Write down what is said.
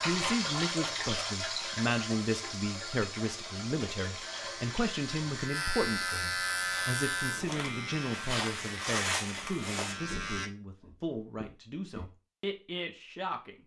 He received Nicholas' question, imagining this to be characteristically military, and questioned him with an important air, as if considering the general progress of affairs and approving and disapproving with full right to do so. It is shocking